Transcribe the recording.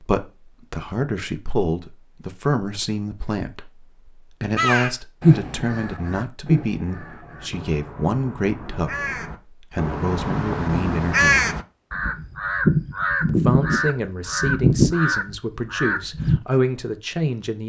But the harder she pulled, the firmer seemed the plant, and at last, determined not to be beaten, she gave one great tug, and the rosemary remained in her hand. Advancing and receding seasons were produced owing to the change in the